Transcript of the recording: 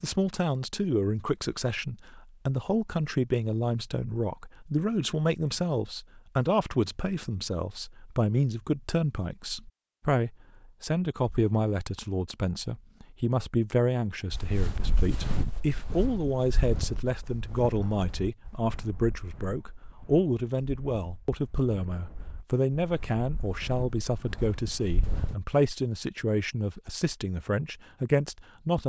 The small towns too are in quick succession, and the whole country being a limestone rock, the roads will make themselves, and afterwards pay for themselves, by means of good turnpikes. Pray, send a copy of my letter to Lord Spencer. He must be very anxious to hear of this fleet. If all the wise heads had left them to God Almighty after the bridge was broke, all would have ended well, short of Palermo, for they never can or shall be suffered to go to sea, and placed in a situation of assisting the French against not